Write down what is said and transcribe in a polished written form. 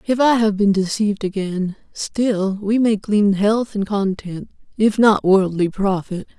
If I have been deceived again, still we may glean health and content, if not worldly profit.